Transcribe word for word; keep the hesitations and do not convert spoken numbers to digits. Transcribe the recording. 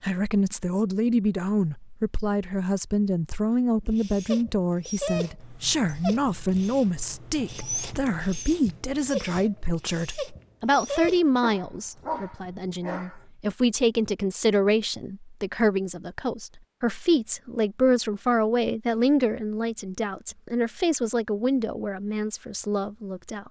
"I reckon it's the old lady be down," replied her husband, and throwing open the bedroom door, he said, "Sure enough, and no mistake. There her be, dead as a dried pilchard." "About thirty miles," replied the engineer, "if we take into consideration the curvings of the coast. Her feet like birds from far away that linger in light and doubt, and her face was like a window where a man's first love looked out."